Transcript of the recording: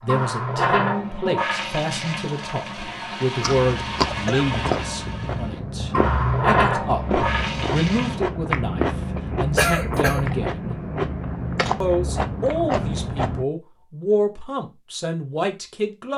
There was a tin plate fastened to the top with the word "Ladies" on it. I got up, removed it with a knife, and sat down again. Suppose all these people wore pumps and white kid gloves.